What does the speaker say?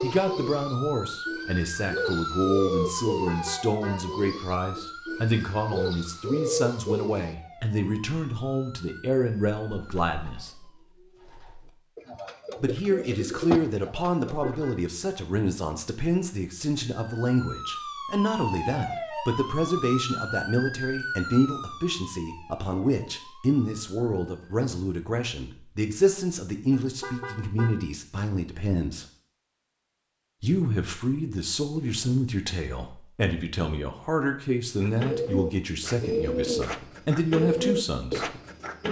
He got the brown horse, and his sack full of gold and silver and stones of great price. And then Conall and his 3 sons went away, and they returned home to the Erin realm of gladness. But here it is clear that upon the probability of such a renaissance depends the extension of the language. And not only that, but the preservation of that military and naval efficiency upon which, in this world of resolute aggression, the existence of the English-speaking communities finally depends. You have freed the soul of your son with your tale. And if you tell me a harder case than that, you will get your second youngest son. And then you'll have 2 sons.